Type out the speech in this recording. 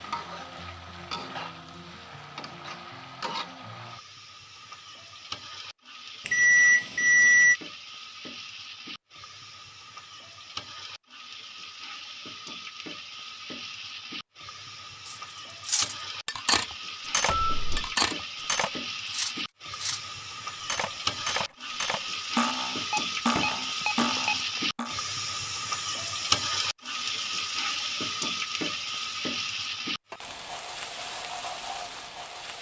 (no speech)